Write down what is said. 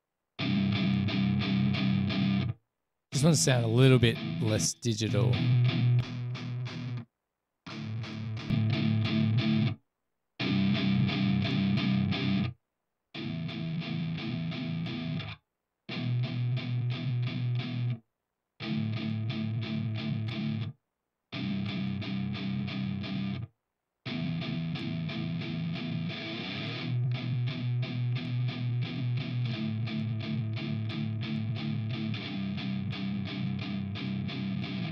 Just want to sound a little bit less digital.